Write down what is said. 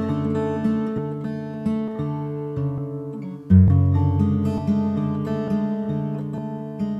(no speech)